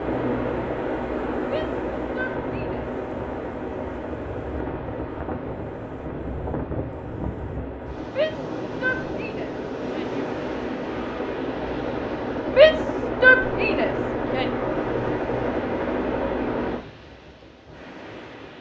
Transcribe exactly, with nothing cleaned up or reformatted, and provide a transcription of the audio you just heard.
Mister Penis, can